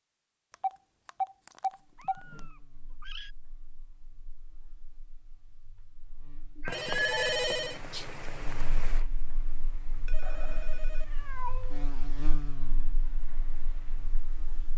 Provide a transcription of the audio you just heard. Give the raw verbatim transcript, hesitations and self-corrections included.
(no speech)